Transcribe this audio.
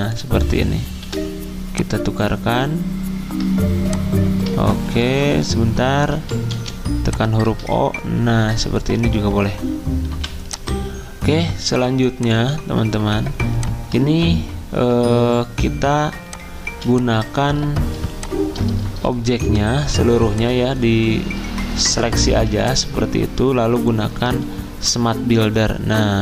Nah, seperti ini. Kita tukarkan. Oke, sebentar. Tekan huruf O. Nah, seperti ini juga boleh. Oke, selanjutnya teman-teman, ini kita gunakan objeknya seluruhnya ya, di seleksi aja seperti itu, lalu gunakan Smart Builder. Nah,